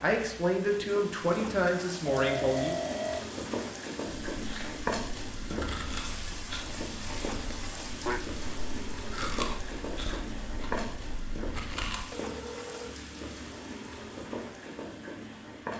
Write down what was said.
I explained it to him 20 times this morning. Told him